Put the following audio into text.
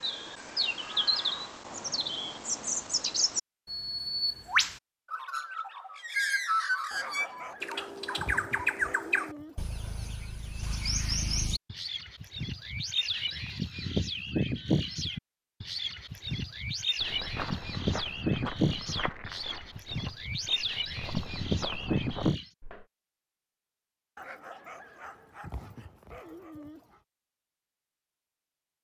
(no speech)